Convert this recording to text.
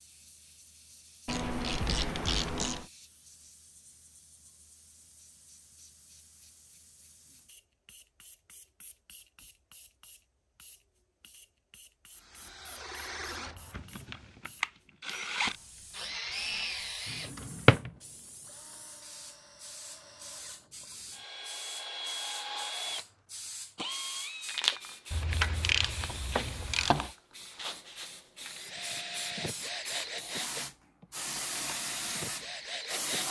(no speech)